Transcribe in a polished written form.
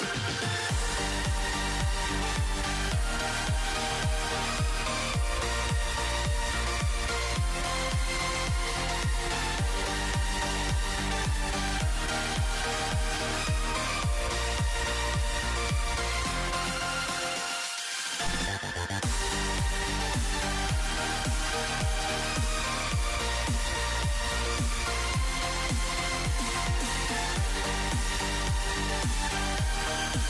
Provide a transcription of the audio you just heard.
(no speech)